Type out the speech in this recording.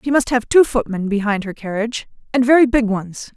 He must have 2 footmen behind her carriage, and very big ones.